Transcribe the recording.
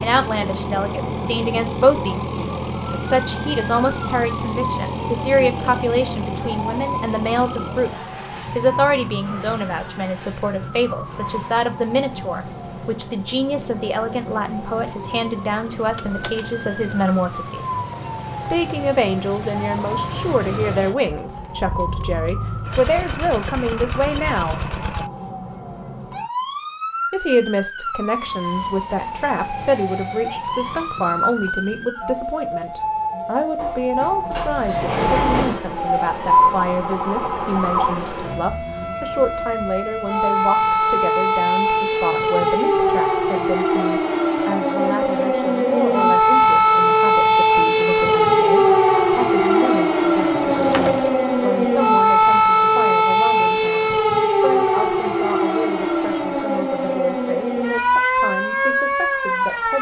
An outlandish delegate sustained against both these views, with such heat as almost carried conviction, the theory of copulation between women and the males of brutes, his authority being his own avouchment in support of fables such as that of the Minotaur, which the genius of the elegant Latin poet has handed down to us in the pages of his Metamorphoses. "Speaking of angels, and you're most sure to hear their wings," chuckled Jerry, "for there's Will coming this way now." If he had missed connections with that trap, Teddy would have reached the skunk farm only to meet with disappointment. "I wouldn't be at all surprised if Teddy knew something about that fire business," he mentioned to Fluff, a short time later when they walked together down to the spot where the mink traps had been seen, as the latter had shown more or less interest in the habits of these little animals, possibly knowing of the deaths that occurred when someone attempted to fire the logging camp. Frank often saw a worried expression come over the boy's face, and at times he suspected that Teddy